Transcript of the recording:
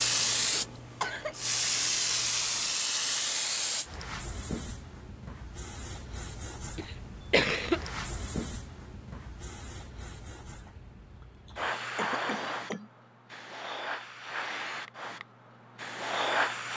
(no speech)